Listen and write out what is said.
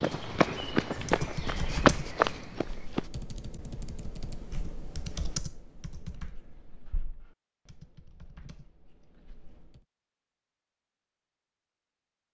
(no speech)